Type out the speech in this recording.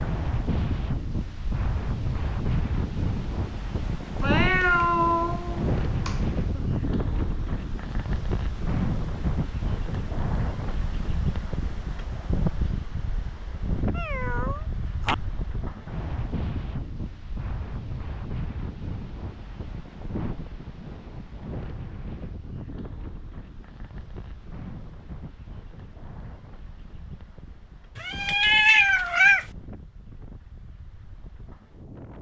(no speech)